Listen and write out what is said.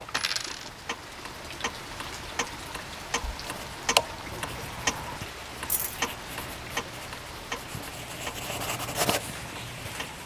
(no speech)